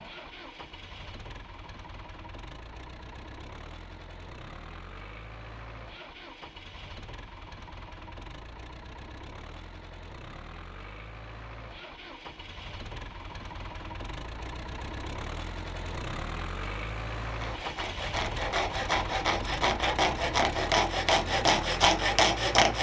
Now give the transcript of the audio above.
(no speech)